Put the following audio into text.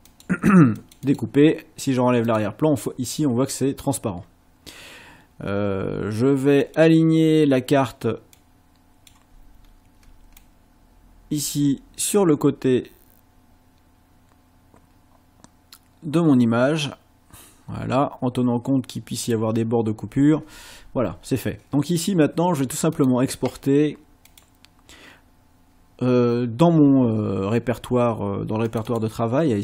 découpé. Si je enlève l'arrière-plan, ici on voit que c'est transparent. Je vais aligner la carte ici sur le côté de mon image. Voilà, en tenant compte qu'il puisse y avoir des bords de coupure. Voilà, c'est fait. Donc ici maintenant, je vais tout simplement exporter dans mon répertoire, dans le répertoire de travail.